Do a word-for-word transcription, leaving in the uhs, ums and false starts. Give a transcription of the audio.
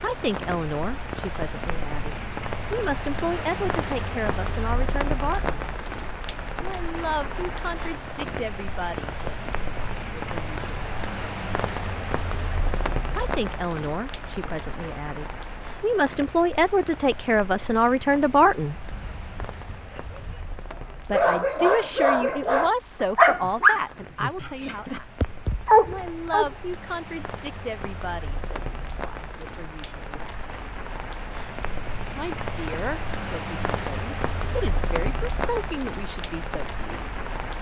I think, Eleanor, she presently added, we must employ Edward to take care of us in our return to Barton. My love, you contradict everybody, I think, Eleanor, she presently added, we must employ Edward to take care of us in our return to Barton. But I do assure you it was so for all that, and I will tell you how it happened. My love, you contradict everybody, said Miss Blythe with her usual laugh. My dear, said Missus Bennet, it is very provoking that we should be so pleased.